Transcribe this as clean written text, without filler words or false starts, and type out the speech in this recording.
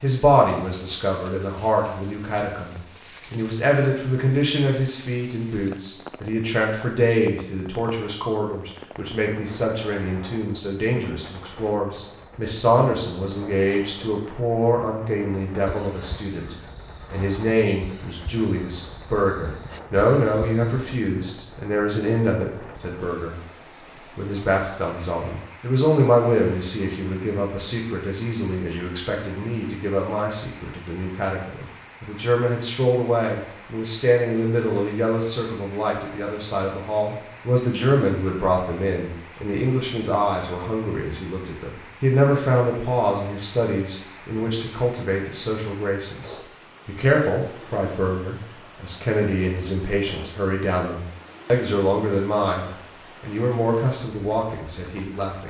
His body was discovered in the heart of the new catacomb, and it was evident from the condition of his feet and boots that he had tramped for days through the tortuous corridors which make these subterranean tombs so dangerous to explorers. Miss Saunderson was engaged to a poor, ungainly devil of a student, and his name was Julius Burger. No, you have refused, and there is an end of it, said Burger, with his basket-gums on. It was only my whim to see if you would give up a secret as easily as you expected me to give up my secret of the new catacomb. The German had strolled away and was standing in the middle of a yellow circle of light at the other side of the hall. It was the German who had brought them in, and the Englishman's eyes were hungry as he looked at them. He had never found a pause in his studies in which to cultivate the social graces. "Be careful," cried Burger, as Kennedy in his impatience hurried down them. "Your legs are longer than mine, and you are more accustomed to walking," said he, laughing.